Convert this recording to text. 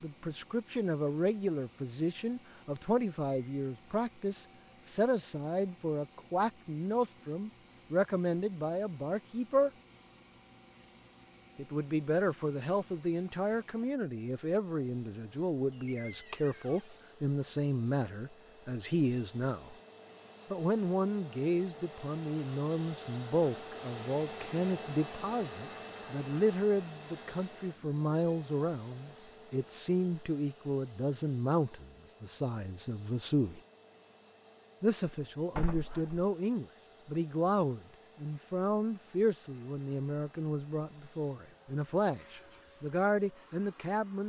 the prescription of a regular physician of 25 years' practice set aside for a quack nostrum recommended by a barkeeper? It would be better for the health of the entire community if every individual would be as careful in the same matter as he is now. But when one gazed upon the enormous bulk of volcanic deposit that littered the country for miles around, it seemed to equal a dozen mountains the size of Vesuvius. This official understood no English, but he glowered and frowned fiercely when the American was brought before him. In a flash, the guarde and the cabman